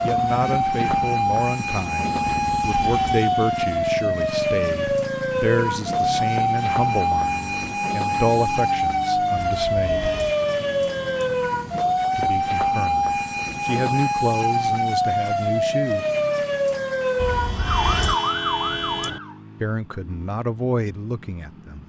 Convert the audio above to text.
yet not unfaithful nor unkind, with workday virtues surely stayed, theirs is the sane and humble mind, and dull affections undismayed. To be confirmed, she had new clothes and was to have new shoes. Karen could not avoid looking at them.